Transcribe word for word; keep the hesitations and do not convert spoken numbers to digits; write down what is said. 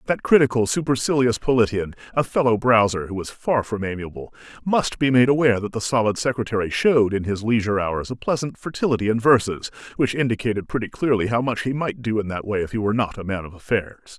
That critical supercilious Politian, a fellow browser who was far from amiable, must be made aware that the solid secretary showed in his leisure hours a pleasant fertility in verses, which indicated pretty clearly how much he might do in that way if he were not a man of affairs.